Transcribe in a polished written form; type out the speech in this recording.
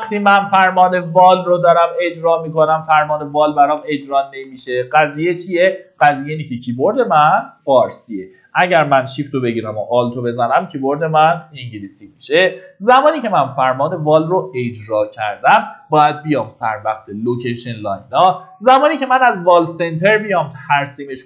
وقتی من فرمان وال رو دارم اجرا میکنم فرمان وال برام اجرا نمیشه. قضیه چیه؟ قضیه اینه که کیبورد من فارسیه. اگر من شیفت رو بگیرم و آلت رو بزنم کیبورد من انگلیسی میشه. زمانی که من فرمان وال رو اجرا کردم باید بیام سر وقت لوکیشن لاین ها. زمانی که من از وال سنتر بیام ترسیمش